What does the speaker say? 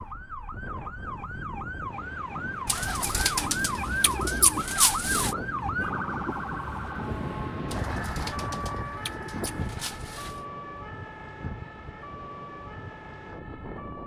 (no speech)